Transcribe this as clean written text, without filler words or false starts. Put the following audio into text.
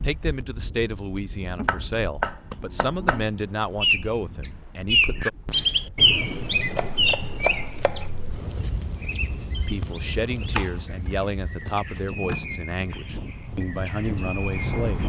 take them into the state of Louisiana for sale, but some of the men did not want to go with him, and he put the people shedding tears and yelling at the top of their voices in anguish by hunting runaway slaves.